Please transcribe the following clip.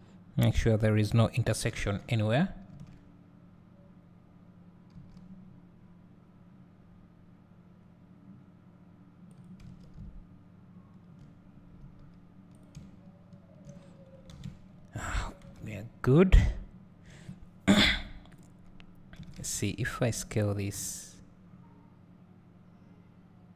Make sure there is no intersection anywhere. We are good. Let's see if I scale this.